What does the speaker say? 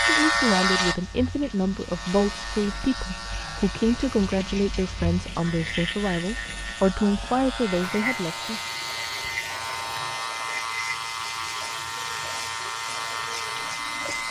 constantly surrounded with an infinite number of boats full of people who came to congratulate their friends on their safe arrival or to inquire for those they had left behind.